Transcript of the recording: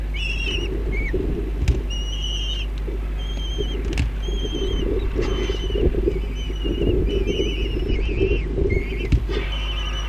(no speech)